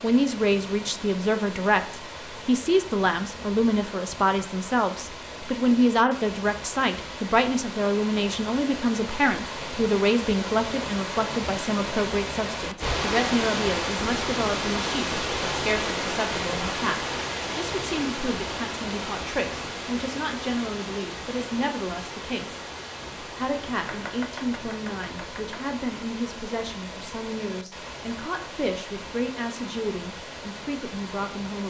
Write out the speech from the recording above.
When these rays reach the observer direct, he sees the lamps, or luminiferous bodies themselves, but when he is out of their direct sight, the brightness of their illumination only becomes apparent through the rays being collected and reflected by some appropriate substance. The retina labiale is much developed in the sheep, but scarcely perceptible in the cat. This would seem to prove that cats may be caught tricks, which is not generally believed, but is nevertheless the case. Had a cat in 1829, which had been in his possession for some years, and caught fish with great assiduity, and frequently brought them home